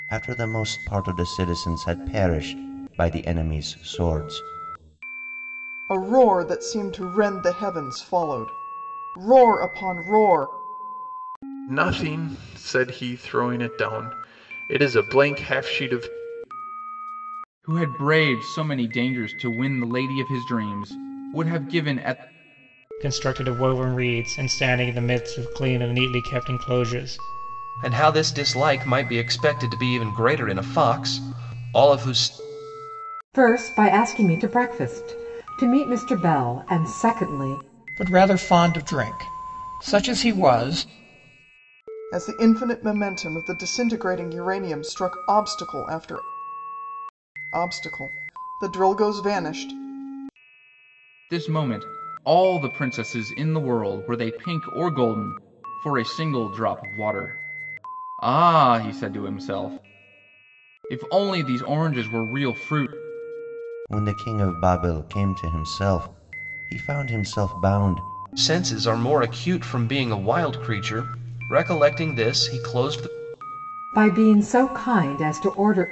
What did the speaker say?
after the most part of the citizens had perished by the enemy's swords. A roar that seemed to rend the heavens followed. Roar upon roar. "Nothing," said he, throwing it down. "It is a blank half-sheet of..." Who had braved so many dangers to win the lady of his dreams, would have given at constructed of woven reeds, and standing in the midst of clean and neatly kept enclosures. And how this dislike might be expected to be even greater in a fox, all of whose... First, by asking me to breakfast, to meet Mr. Bell, and secondly... but rather fond of drink, such as he was... As the infinite momentum of the disintegrating uranium struck obstacle after obstacle, the Drilgos vanished. This moment, all the princesses in the world, were they pink or golden, for a single drop of water. "Ah," he said to himself, "if only these oranges were real fruit." When the king of Babel came to himself, he found himself bound. Senses are more acute from being a wild creature. Recollecting this, he closed the... By being so kind as to order